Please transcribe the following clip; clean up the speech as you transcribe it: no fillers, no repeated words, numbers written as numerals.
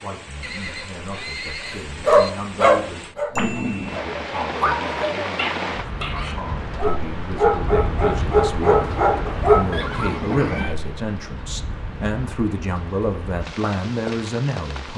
like, nothing, but young babies, the river has its entrance, and through the jungle of that land there is a narrow